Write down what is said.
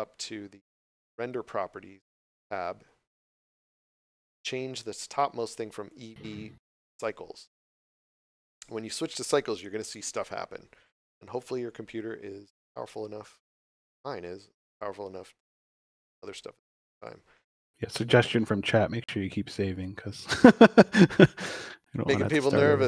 up to the Render Properties tab, change this topmost thing from EB Cycles. When you switch to cycles, you're going to see stuff happen. And hopefully your computer is powerful enough. Mine is powerful enough. Other stuff at the time. Yeah, suggestion from chat, make sure you keep saving because making people nervous.